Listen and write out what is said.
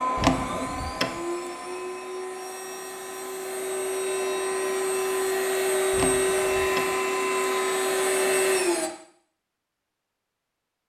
(no speech)